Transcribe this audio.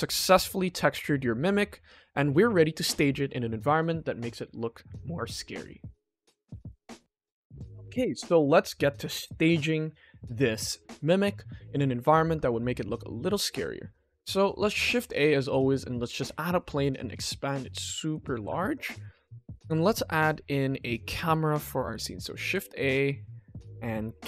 successfully textured your mimic, and we're ready to stage it in an environment that makes it look more scary. Okay, so let's get to staging this mimic in an environment that would make it look a little scarier. So let's Shift A as always, and let's just add a plane and expand it super large. And let's add in a camera for our scene. So Shift A and